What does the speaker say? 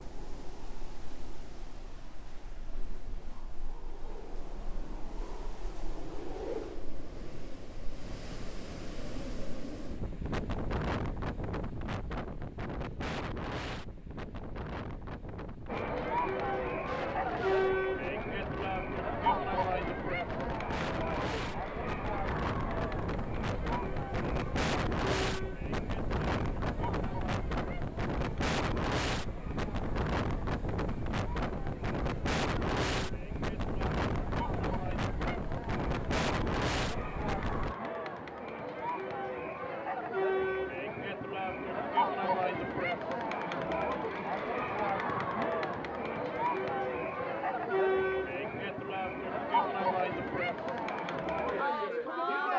Engedler, 10 vai.